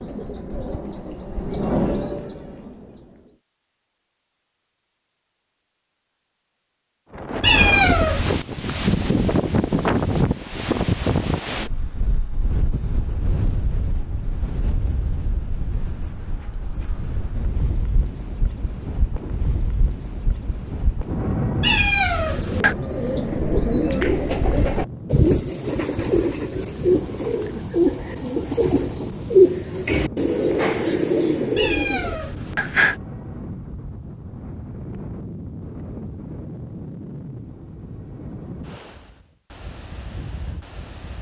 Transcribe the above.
(no speech)